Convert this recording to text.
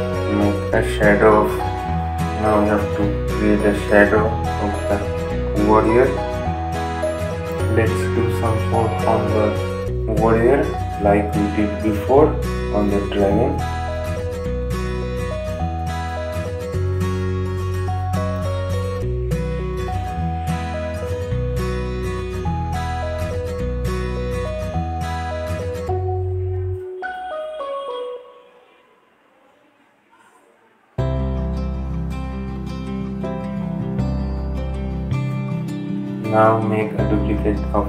make a shadow of. Now we have to create a shadow of the warrior. Let's do some work on the warrior like we did before on the dragon. Now make a duplicate of